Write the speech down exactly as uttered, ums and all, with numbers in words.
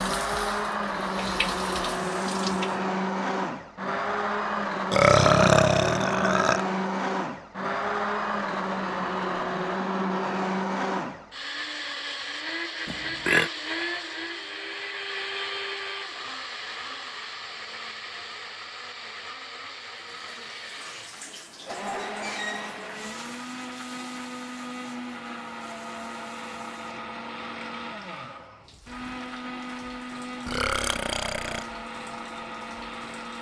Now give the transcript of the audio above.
(no speech)